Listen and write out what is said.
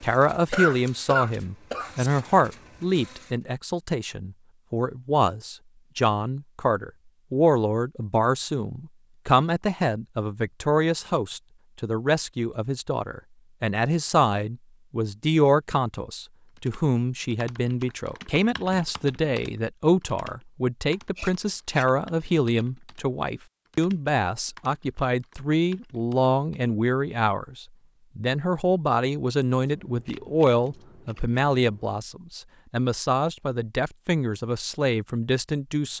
Kara of Helium saw him, and her heart leaped in exultation, for it was John Carter, warlord of Barsoom, come at the head of a victorious host to the rescue of his daughter, and at his side was Dior Cantos, to whom she had been betrothed. Came at last the day that Otar would take the Princess Tara of Helium to wife. Bas occupied 3 long and weary hours. Then her whole body was anointed with the oil of pimalia blossoms, and massaged by the deft fingers of a slave from distant Dusar.